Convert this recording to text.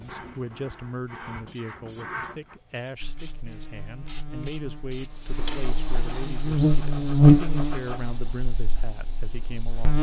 who had just emerged from the vehicle with a thick ash stick in his hand, and made his way to the place where the ladies were seated, waving his hair around the brim of his hat as he came along.